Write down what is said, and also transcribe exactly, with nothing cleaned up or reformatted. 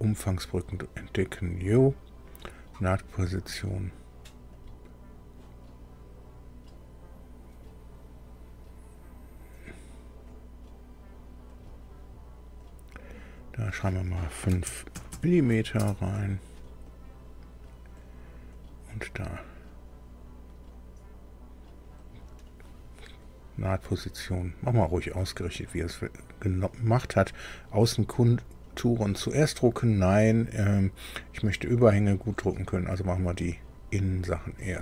Umfangsbrücken entdecken. Jo. Nahtposition. Da schreiben wir mal fünf Millimeter rein. Und da Nahtposition. Machen wir ruhig ausgerichtet, wie er es gemacht hat. Außenkonturen zuerst drucken. Nein, ähm, ich möchte Überhänge gut drucken können. Also machen wir die Innensachen erst.